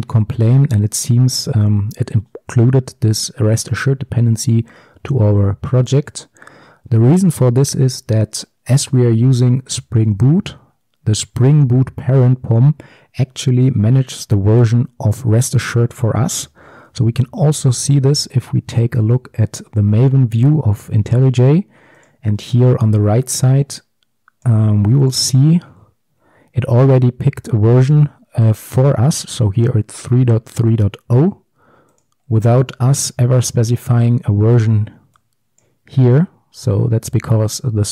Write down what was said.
complain, and it seems it included this REST assured dependency to our project. The reason for this is that as we are using Spring Boot, the Spring Boot parent POM actually manages the version of REST assured for us. So we can also see this if we take a look at the Maven view of IntelliJ. And here on the right side, we will see it already picked a version for us. So here it's 3.3.0 without us ever specifying a version here. So that's because the